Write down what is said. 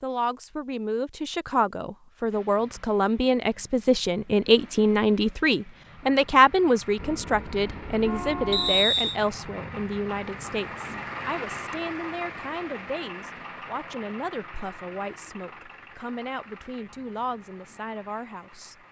The logs were removed to Chicago for the World's Columbian Exposition in 1893, and the cabin was reconstructed and exhibited there and elsewhere in the United States. I was standing there kind of dazed, watching another puff of white smoke coming out between two logs in the side of our house.